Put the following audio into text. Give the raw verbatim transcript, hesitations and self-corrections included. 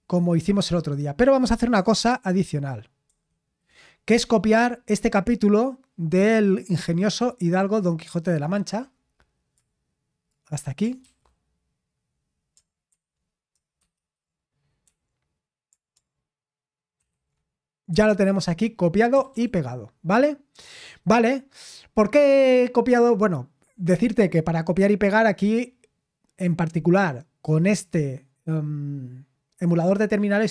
como hicimos el otro día. Pero vamos a hacer una cosa adicional, que es copiar este capítulo del ingenioso hidalgo Don Quijote de la Mancha hasta aquí. Ya lo tenemos aquí copiado y pegado, ¿vale? Vale, ¿por qué he copiado? Bueno, decirte que para copiar y pegar aquí, en particular con este um, emulador de terminales,